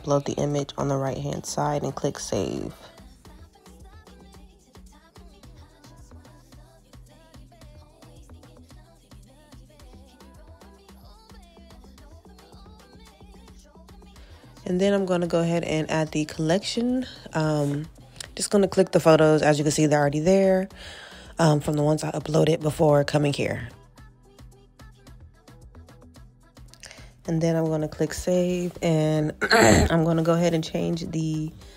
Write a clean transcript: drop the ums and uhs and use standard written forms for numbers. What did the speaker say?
upload the image on the right hand side and click save. And then I'm going to go ahead and add the collection. Just going to click the photos. As you can see, they're already there from the ones I uploaded before coming here. And then I'm going to click save, and I'm going to go ahead and change the